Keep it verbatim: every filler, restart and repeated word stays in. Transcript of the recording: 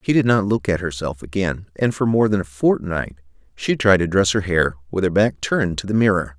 He did not look at herself again, and for more than a fortnight she tried to dress her hair with her back turned to the mirror.